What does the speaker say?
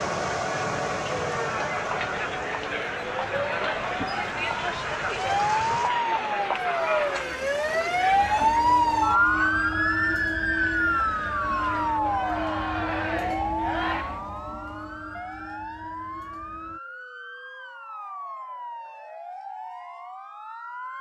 (no speech)